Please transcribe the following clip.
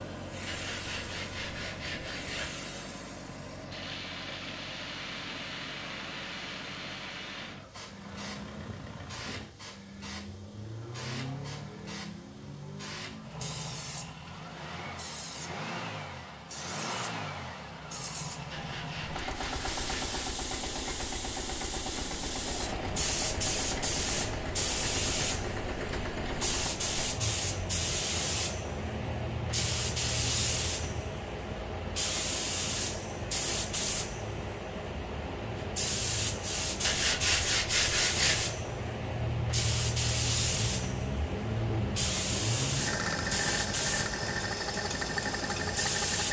(no speech)